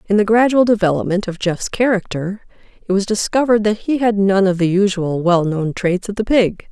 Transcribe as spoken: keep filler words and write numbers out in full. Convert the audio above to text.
In the gradual development of Jeff's character, it was discovered that he had none of the usual well-known traits of the pig.